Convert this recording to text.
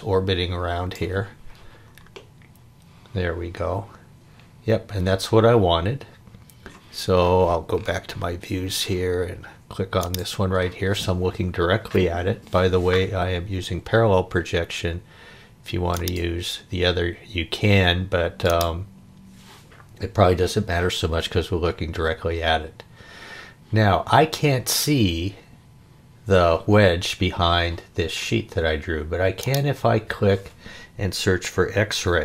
orbiting around here. There we go. Yep, and that's what I wanted. So I'll go back to my views here and click on this one right here. So I'm looking directly at it. By the way, I am using parallel projection. If you want to use the other, you can, but it probably doesn't matter so much because we're looking directly at it. Now, I can't see the wedge behind this sheet that I drew, but I can if I click and search for X-ray.